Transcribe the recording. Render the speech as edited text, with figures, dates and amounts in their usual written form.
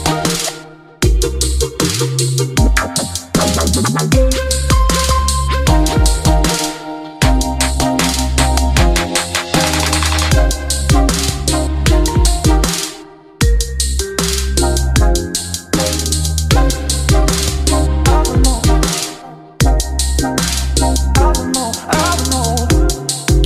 (no speech)